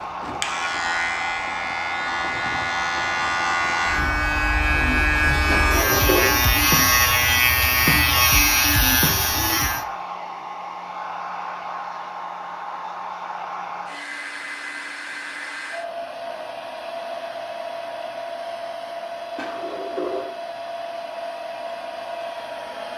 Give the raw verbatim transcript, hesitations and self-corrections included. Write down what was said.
(no speech)